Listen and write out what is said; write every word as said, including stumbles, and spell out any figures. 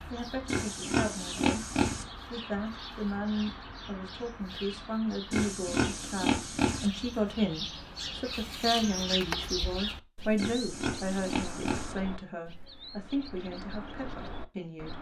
Ja, tak ikke sammen. Ikke, det man forhåbentligvis mange af de går her. Og she got in. Such a fair young lady she was. Why do? I heard him explain to her. I think we're going to have pepper in you.